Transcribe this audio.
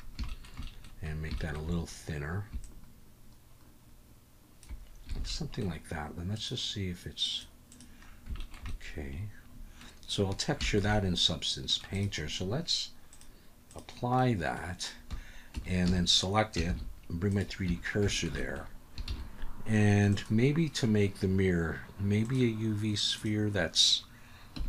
and make that a little thinner. Something like that. Then let's just see if it's okay. So I'll texture that in Substance Painter. So let's apply that and then select it and bring my 3D cursor there. And maybe to make the mirror, maybe a UV sphere that's